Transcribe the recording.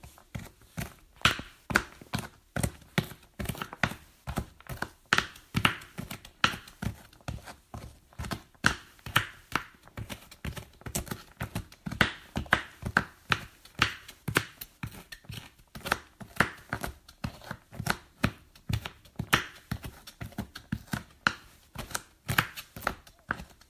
(no speech)